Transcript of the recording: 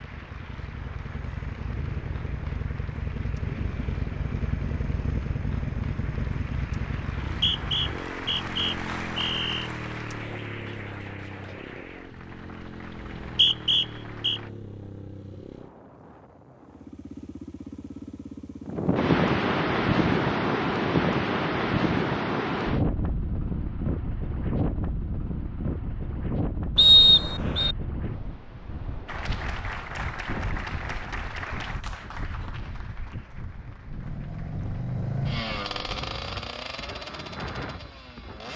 (no speech)